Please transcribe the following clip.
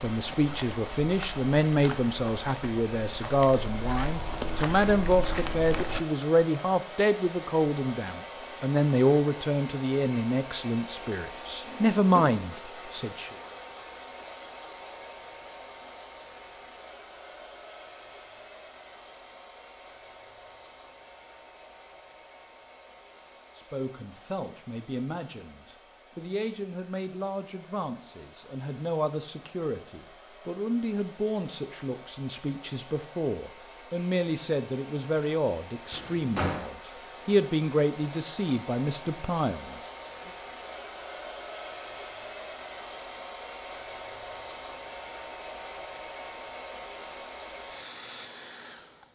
When the speeches were finished, the men made themselves happy with their cigars and wine, till Madame Voss declared that she was already half dead with the cold and damp, and then they all returned to the inn in excellent spirits. "Never mind," said she. Spoke and felt may be imagined, for the agent had made large advances and had no other security. But Undy had borne such looks and speeches before, and merely said that it was very odd, extremely odd. He had been greatly deceived by Mr. Piles.